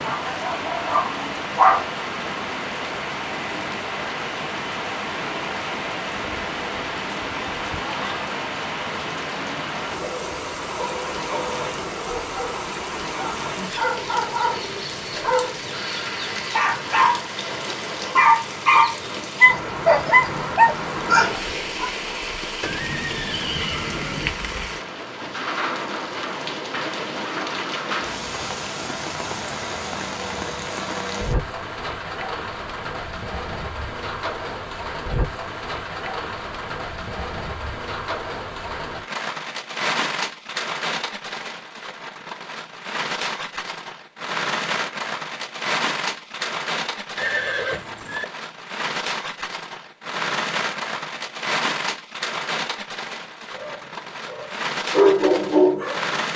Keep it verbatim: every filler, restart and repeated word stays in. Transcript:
(no speech)